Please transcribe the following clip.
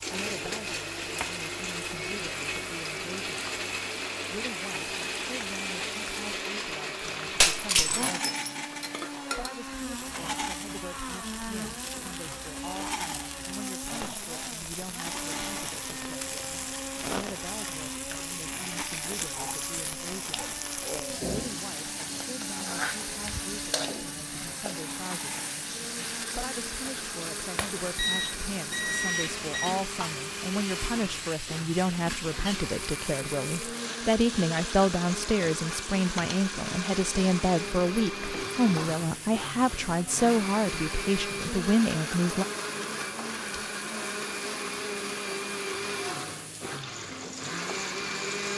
Another badger eating some blueberries at the invasion. Really white, big round and eat a lot of times because Sunday badger. But I was punished for it, so I had to go to Sunday school all summer. And when you're punished for it, you don't have to repeat it as quickly. Another badger eating some blueberries at the invasion. Really white, big round and eat a lot of times because Sunday trousers. But I was punished for it, so I had to wear patched pants to Sunday school all summer. And when you're punished for a thing, you don't have to repent of it, declared Willie. That evening I fell downstairs and sprained my ankle and had to stay in bed for a week. Oh, Marilla, I have tried so hard to be patient and to win Anthony's love.